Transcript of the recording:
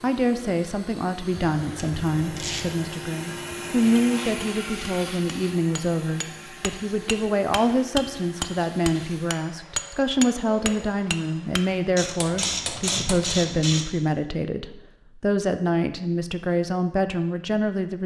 "I dare say something ought to be done at some time," said Mr. Gray, who knew that he would be told when the evening was over that he would give away all his substance to that man if he were asked. Discussion was held in the dining room, and may therefore be supposed to have been premeditated. Those at night in Mr. Gray's own bedroom were generally the